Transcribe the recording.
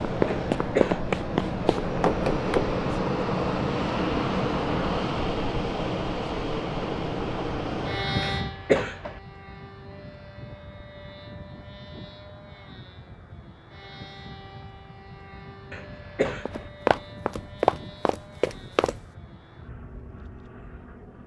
(no speech)